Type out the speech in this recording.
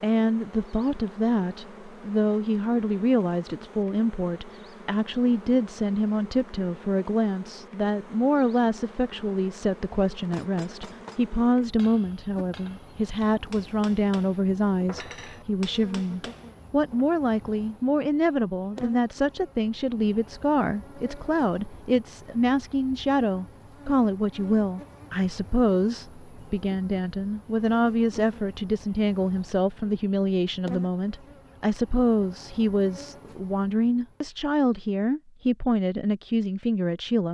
And the thought of that, though he hardly realized its full import, actually did send him on tiptoe for a glance that more or less effectually set the question at rest. He paused a moment, however. His hat was drawn down over his eyes. He was shivering. What more likely, more inevitable, than that such a thing should leave its scar, its cloud, its masking shadow? Call it what you will. I suppose, began Danton, with an obvious effort to disentangle himself from the humiliation of the moment. I suppose he was wandering? This child here, he pointed an accusing finger at Sheila,